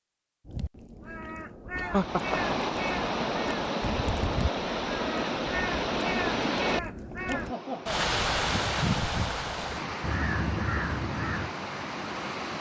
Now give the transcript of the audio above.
(no speech)